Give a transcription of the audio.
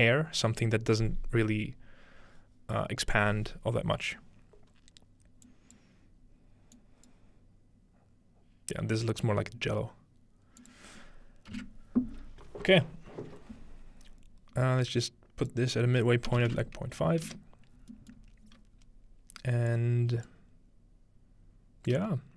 air, something that doesn't really expand all that much. Yeah, this looks more like Jello. Okay. Let's just put this at a midway point at like 0.5. And yeah,